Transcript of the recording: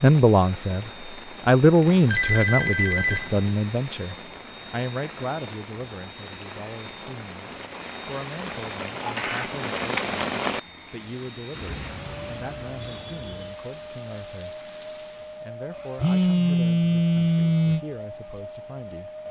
Then Balan said, I little weened to have met with you at this sudden adventure. I am right glad of your deliverance out of your dolorous tyranny. For a man told me in the castle of Orkney that ye were delivered, and that man had seen you in the court of King Arthur. And therefore I come hither into this country, for here I suppose to find you.